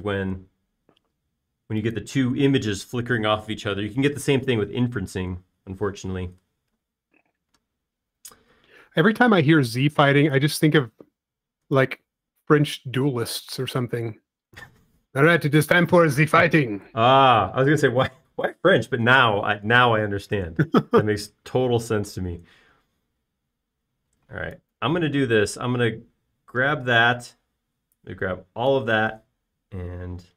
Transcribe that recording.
when you get the two images flickering off of each other. You can get the same thing with inferencing, unfortunately. Every time I hear Z fighting, I just think of like French duelists or something. All right, it is time for Z fighting. Ah, I was gonna say why French, but now I understand. That makes total sense to me. All right, I'm gonna do this. I'm gonna grab that. I'm gonna grab all of that, and